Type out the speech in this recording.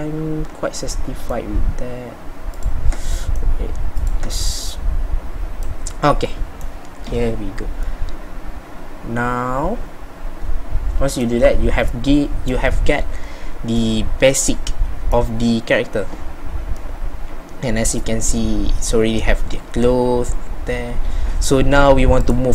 I'm quite satisfied with that. Wait, yes. Okay, here we go. Now once you do that, you have get the basic of the character, and as you can see, it's already have the clothes there. So now we want to move